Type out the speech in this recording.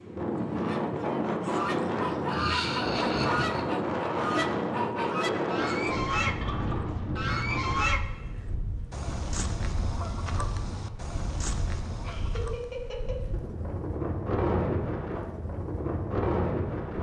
(no speech)